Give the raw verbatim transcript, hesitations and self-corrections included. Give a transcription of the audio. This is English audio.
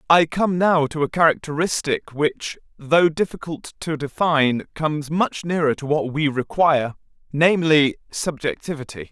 I come now to a characteristic which, though difficult to define, comes much nearer to what we require, namely subjectivity.